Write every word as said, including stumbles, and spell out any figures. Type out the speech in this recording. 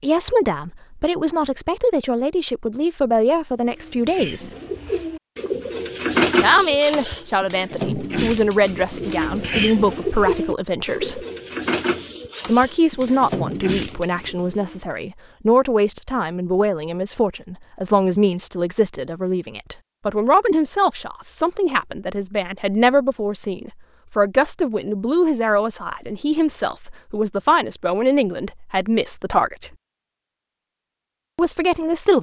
Yes, madame, but it was not expected that your ladyship would leave for Belliere for the next few days. Come in, shouted Anthony, who was in a red dressing gown, reading a book of piratical adventures. The Marquise was not one to weep when action was necessary, nor to waste time in bewailing a misfortune, as long as means still existed of relieving it. But when Robin himself shot, something happened that his band had never before seen, for a gust of wind blew his arrow aside, and he himself, who was the finest bowman in England, had missed the target. "I was forgetting the silver,"